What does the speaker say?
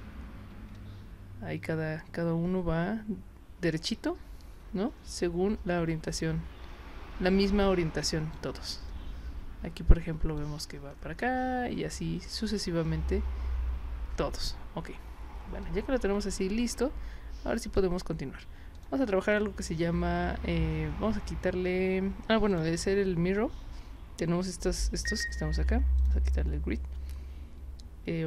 Ahí cada uno va derechito, ¿no? Según la orientación, la misma orientación todos. Aquí por ejemplo vemos que va para acá y así sucesivamente todos. Ok, bueno, ya que lo tenemos así listo, ahora sí podemos continuar. Vamos a trabajar algo que se llama, vamos a quitarle, bueno, de ser el mirror, tenemos estos que estamos acá, vamos a quitarle el grid.